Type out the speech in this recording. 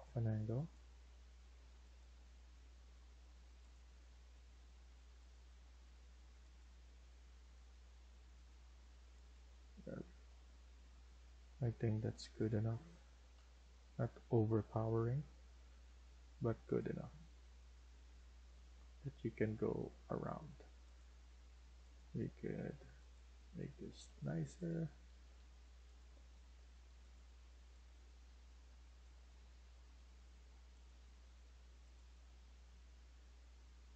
Fernando. I think that's good enough. Not overpowering, but good enough that you can go around. We could make this nicer.